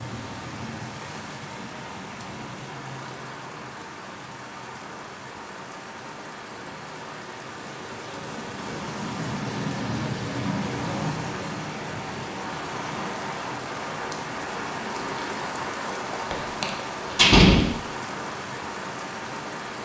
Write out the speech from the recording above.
(no speech)